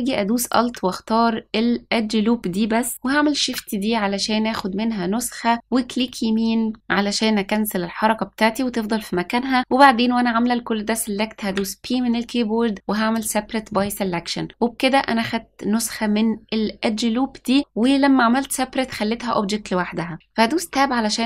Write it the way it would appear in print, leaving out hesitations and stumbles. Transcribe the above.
اجي ادوس الت واختار الادج لوب دي بس، وهعمل شيفت دي علشان اخد منها نسخة، وكليك يمين علشان اكنسل الحركة بتاعتي وتفضل في مكانها. وبعدين وانا عاملة الكل ده سيلكت هدوس بي من الكيبورد وهعمل separate by selection، وبكده انا خدت نسخة من الادج لوب دي. ولما عملت separate خليتها object لوحدها، فهدوس تاب علشان